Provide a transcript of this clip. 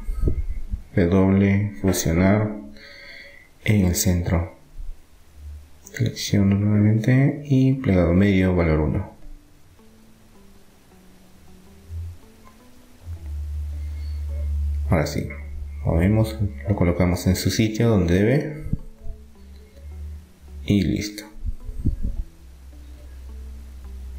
W, fusionar en el centro. Selecciono nuevamente y plegado medio, valor 1. Ahora sí, movemos, lo colocamos en su sitio donde debe y listo.